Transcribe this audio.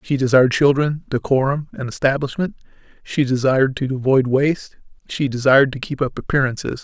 She desired children, decorum, and establishment. She desired to avoid waste. She desired to keep up appearances.